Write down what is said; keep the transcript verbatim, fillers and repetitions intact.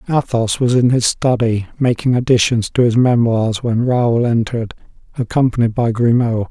Athos was in his study, making additions to his memoirs when Raoul entered, accompanied by Grimaud.